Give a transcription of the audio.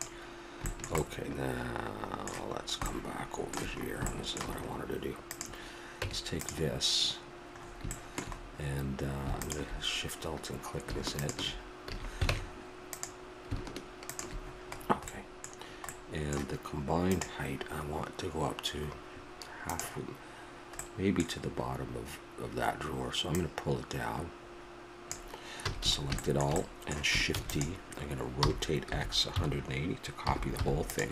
Okay, now let's come back over here. This is what I wanted to do. Let's take this, and I'm going to Shift-Alt and click this edge. Okay, and the combined height I want to go up to half, maybe to the bottom of that drawer. So I'm going to pull it down, select it all, and Shift-D. I'm going to rotate X 180 to copy the whole thing.